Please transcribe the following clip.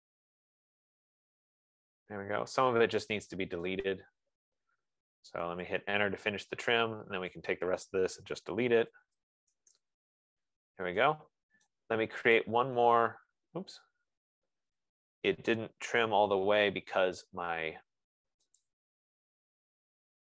There we go. Some of it just needs to be deleted. So let me hit enter to finish the trim, and then we can take the rest of this and just delete it. There we go. Let me create one more. Oops. It didn't trim all the way because my